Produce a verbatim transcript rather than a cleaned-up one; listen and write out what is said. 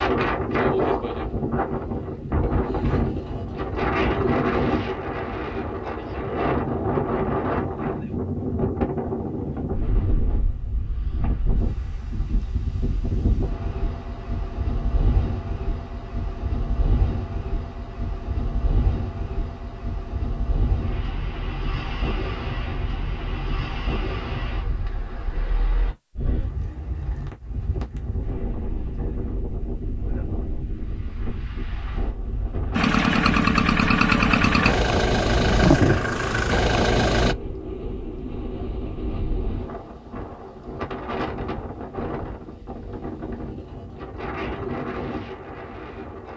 Oh, pwede.